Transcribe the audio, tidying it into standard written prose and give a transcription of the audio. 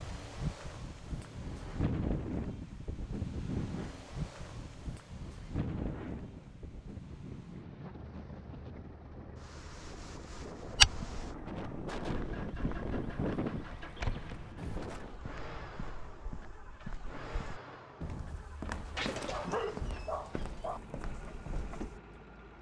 (no speech)